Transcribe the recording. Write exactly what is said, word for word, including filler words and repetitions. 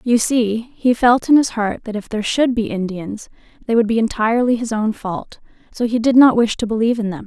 You see, he felt in his heart that if there should be Indians, they would be entirely his own fault, so he did not wish to believe in them.